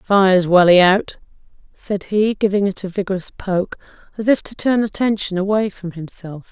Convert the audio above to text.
"Fire's welly out," said he, giving it a vigorous poke, as if to turn attention away from himself.